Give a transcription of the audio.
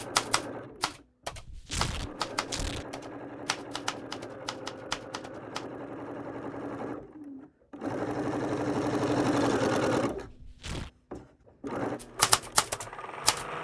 (no speech)